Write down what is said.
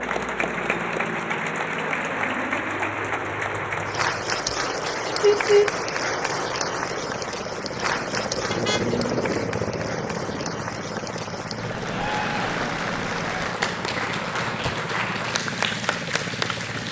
(no speech)